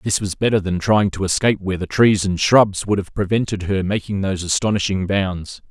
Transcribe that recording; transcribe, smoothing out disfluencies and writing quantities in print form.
This was better than trying to escape where the trees and shrubs would have prevented her making those astonishing bounds.